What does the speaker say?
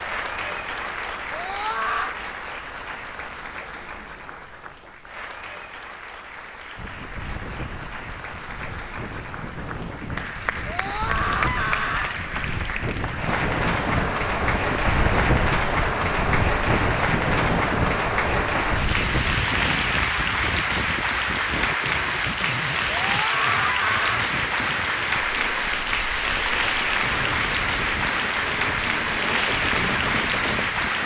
(no speech)